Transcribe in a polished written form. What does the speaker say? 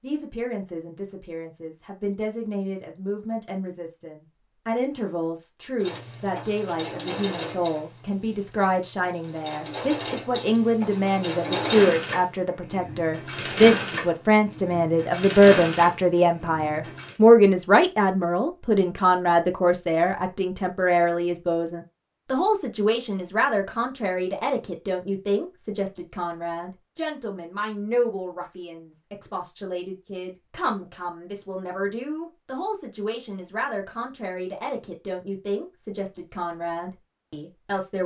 These appearances and disappearances have been designated as movement and resistance. At intervals, truth, that daylight of the human soul, can be descried shining there. This is what England demanded of the Stuarts after the Protector. This is what France demanded of the Bourbons after the Empire. "Morgan is right, Admiral," put in Conrad the Corsair, acting temporarily as bosun. "The whole situation is rather contrary to etiquette, don't you think?" suggested Conrad. "Gentlemen, my noble ruffians," expostulated Kidd. Come, this will never do." "The whole situation is rather contrary to etiquette, don't you think?" suggested Conrad. "Else there